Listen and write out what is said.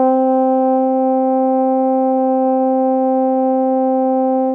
(no speech)